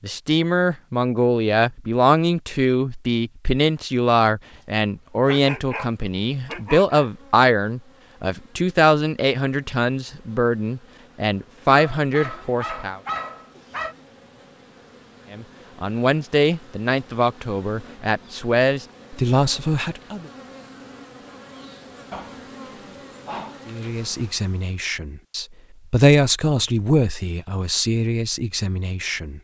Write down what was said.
the steamer Mongolia, belonging to the Peninsular and Oriental Company, built of iron, of 2,800 tons burden and 500 horsepower. On Wednesday, the 9th of October, at Suez, the philosopher had other serious examinations, but they are scarcely worthy our serious examination.